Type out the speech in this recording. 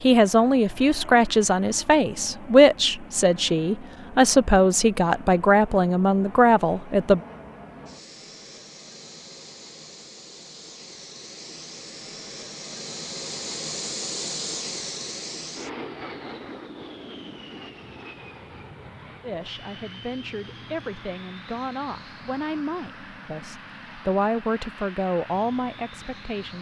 He has only a few scratches on his face, which, said she, I suppose he got by grappling among the gravel at the I had ventured everything and gone off when I might, though I were to forego all my expectations